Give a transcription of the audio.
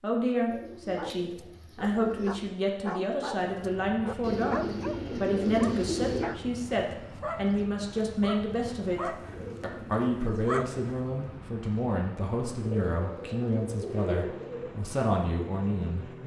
"Oh dear," said she, "I hoped we should get to the other side of the line before dark, but if Netteke's set, she's set, and we must just make the best of it." "Are ye prevailed?" said Merlin, "for tomorrow the host of Nero, King Rience's brother, will set on you or noon."